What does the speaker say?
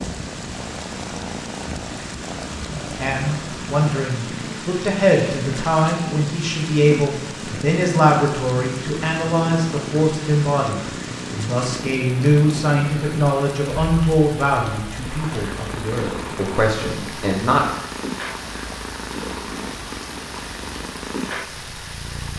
And, wondering, looked ahead to the time when he should be able, in his laboratory, to analyze the force of embodiment, and thus gain new scientific knowledge of untold value to people of the earth. The question, and not